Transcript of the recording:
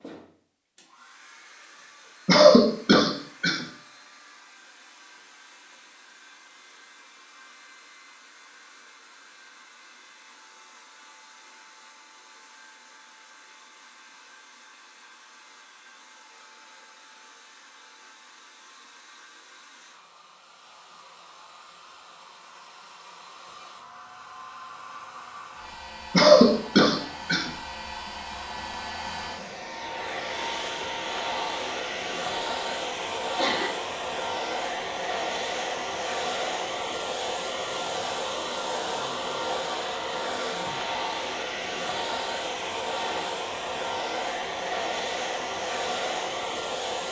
(no speech)